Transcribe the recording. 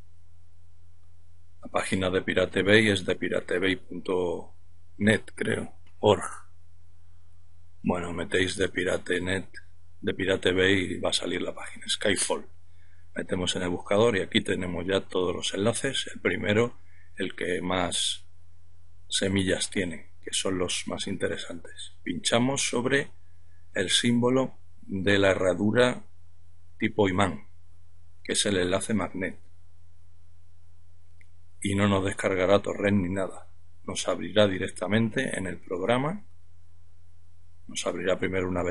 La página de Pirate Bay es de piratebay.net, creo, org. Bueno, metéis de Pirate Bay y va a salir la página, Skyfall. Metemos en el buscador y aquí tenemos ya todos los enlaces. El primero, el que más semillas tiene, que son los más interesantes. Pinchamos sobre el símbolo de la herradura tipo imán, que es el enlace magnet. Y no nos descargará torrent ni nada. Nos abrirá directamente en el programa. Nos abrirá primero una